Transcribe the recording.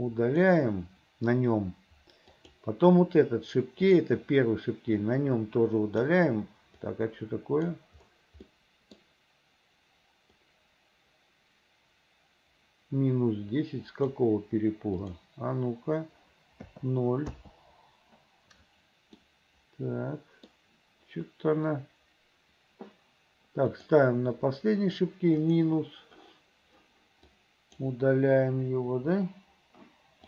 Удаляем на нем. Потом вот этот шипкей, это первый шипкей, на нем тоже удаляем. Так, а что такое? Минус 10 с какого перепуга? А ну-ка. 0. Так. Что-то она... Так, ставим на последний шипкей минус. Удаляем его, да?